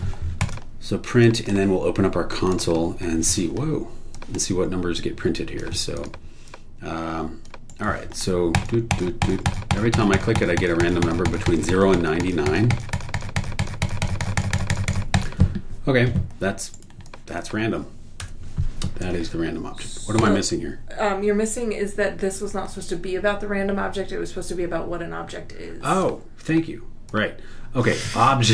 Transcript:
So print, and then we'll open up our console and see, and see what numbers get printed here. So, all right, so every time I click it, I get a random number between 0 and 99. Okay, that's random. That is the random object. What am I missing here? You're missing is that this was not supposed to be about the random object. It was supposed to be about what an object is. Oh, thank you. Right. Okay, object.